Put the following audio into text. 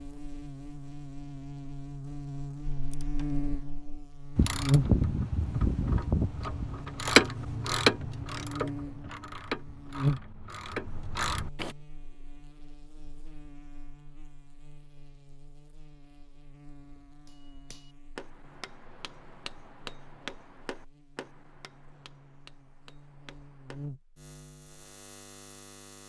(no speech)